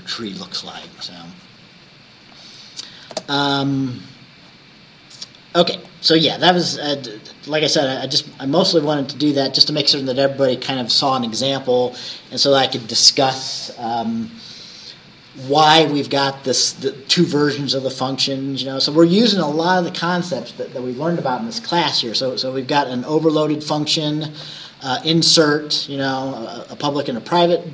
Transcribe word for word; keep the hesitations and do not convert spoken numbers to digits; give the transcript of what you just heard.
tree looks like. So, um, okay, so yeah, that was uh, like I said. I just I mostly wanted to do that just to make certain that everybody kind of saw an example, and so that I could discuss um, why we've got this the two versions of the functions. You know, so we're using a lot of the concepts that, that we've learned about in this class here. So so we've got an overloaded function, uh, insert, you know, a, a public and a private